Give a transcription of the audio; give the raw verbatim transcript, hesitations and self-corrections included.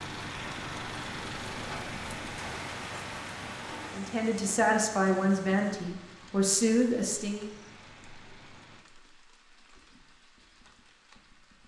intended to satisfy one's vanity or soothe a stinging